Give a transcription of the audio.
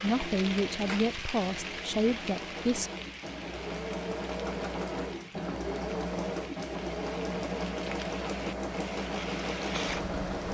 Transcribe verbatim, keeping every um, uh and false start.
Nothing which had yet passed shaved that crisp